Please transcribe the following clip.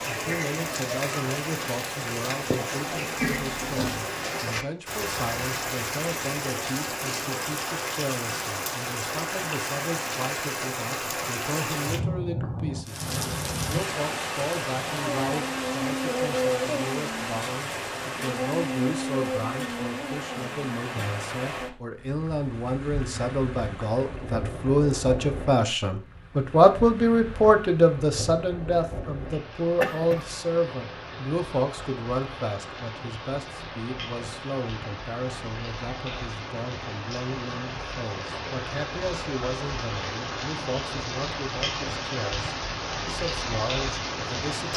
Aqui mesmo você dá as imagens fotos lá, depois que você bastante pulsadas, prestando atenção aqui, specific and the start of the subject tries to put up, they turn him literally to pieces. No fox fall back and right, trying to conserve the nearest bottom. With no goose or brant or fish-looking Merganser or inland wandering saddleback gull that flew in such a fashion. But what will be reported of the sudden death of the poor old servant? Blue Fox could run fast, but his best speed was slow in comparison with that of his dark and long-limbed foes. But happy as he was in the main, Blue Fox was not without his cares. He set snarls, the discipline